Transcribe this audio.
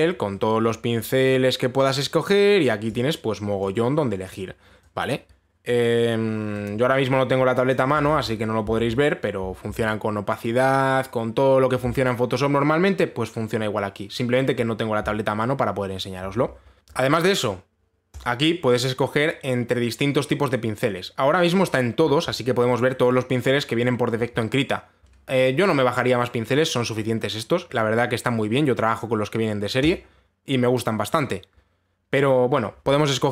con todos los pinceles que puedas escoger y aquí tienes pues mogollón donde elegir, ¿vale? Yo ahora mismo no tengo la tableta a mano, así que no lo podréis ver, pero funcionan con opacidad, con todo lo que funciona en Photoshop normalmente, pues funciona igual aquí. Simplemente que no tengo la tableta a mano para poder enseñároslo. Además de eso, aquí puedes escoger entre distintos tipos de pinceles. Ahora mismo está en todos, así que podemos ver todos los pinceles que vienen por defecto en Krita. Yo no me bajaría más pinceles, son suficientes estos. La verdad que están muy bien, yo trabajo con los que vienen de serie y me gustan bastante. Pero bueno, podemos escoger